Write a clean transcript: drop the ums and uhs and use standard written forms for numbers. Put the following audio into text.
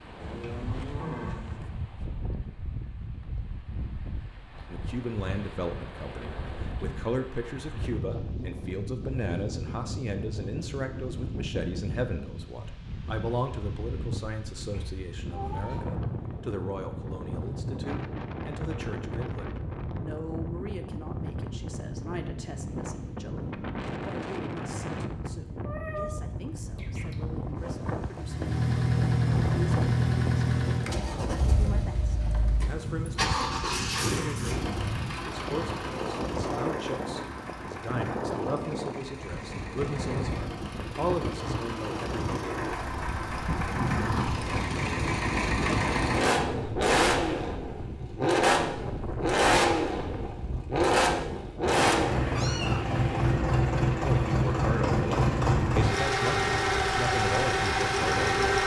The Cuban Land Development Company, with colored pictures of Cuba and fields of bananas and haciendas and insurrectos with machetes and heaven knows what. I belong to the Political Science Association of America, to the Royal Colonial Institute, and to the Church of England. No, Maria cannot make it, she says, and I detest messing with Jello. But I really must see it soon. Yes, I think so, said Lillian Bristol, producing do my best. As for Mr. his horse, his stout checks, his diamonds, the roughness of his address, the goodness of his heart, all of this is known by everyone.